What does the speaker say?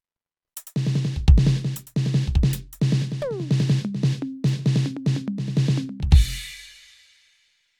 (no speech)